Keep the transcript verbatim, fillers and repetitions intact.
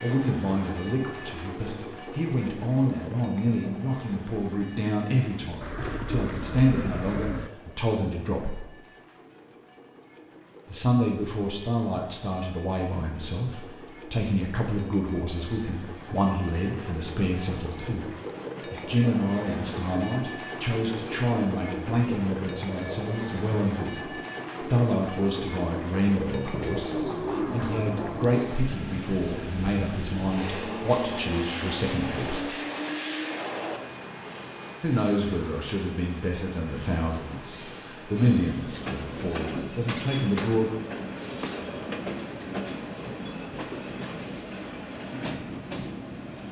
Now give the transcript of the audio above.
I wouldn't have minded a lick or two, but he went on and on, nearly knocking the poor brute down every time, till I could stand it no longer and told him to drop it. The Sunday before Starlight started away by himself, taking a couple of good horses with him. One he led and a spare settled too. If Jim and I and Starlight chose to try and make a blanking of it to ourselves, well and good. Starlight was to ride Randall, of course, and he had great picking before he made up his mind what to choose for a second horse. Who knows whether I should have been better than the thousands, the millions that have fallen, that have taken the broad